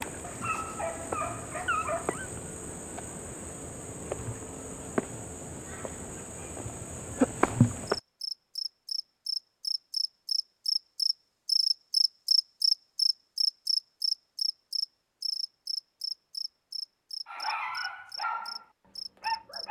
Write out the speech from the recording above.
(no speech)